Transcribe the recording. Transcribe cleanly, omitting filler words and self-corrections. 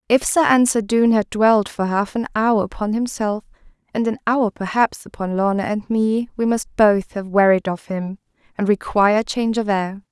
If Sir Ensor Doone had dwelt for half an hour upon himself, and an hour perhaps upon Lorna and me, we must both have wearied of him, and require change of air.